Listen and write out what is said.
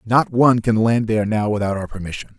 Not one can land there now without our permission.